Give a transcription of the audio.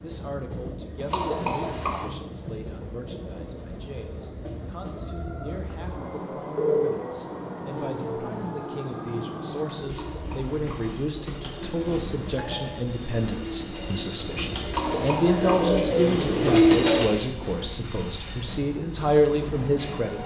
This article, together with the new positions laid on merchandise by James, constitute near half of the crown revenues, and by depriving the king of these resources, they would have reduced him to total subjection, independence, and suspicion. And the indulgence given to Catholics was, of course, supposed to proceed entirely from his credit